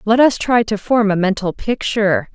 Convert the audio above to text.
Let us try to form a mental picture.